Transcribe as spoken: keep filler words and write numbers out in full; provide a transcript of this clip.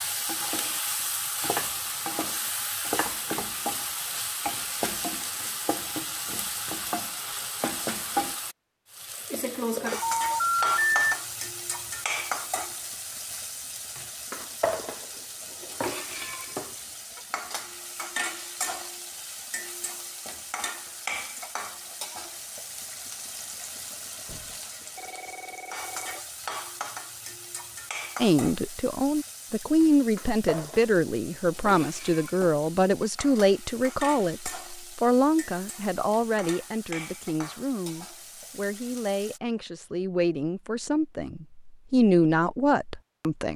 इसे क्लोज कर। Aimed to own. The queen repented bitterly her promise to the girl, but it was too late to recall it, for Lanka had already entered the king's room, where he lay anxiously waiting for something. He knew not what something.